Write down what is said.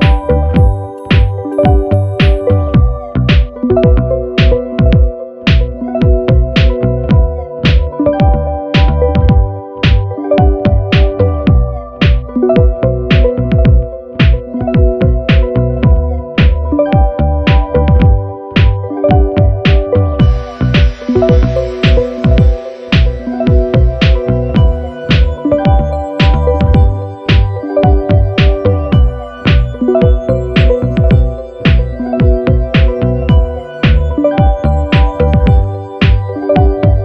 (no speech)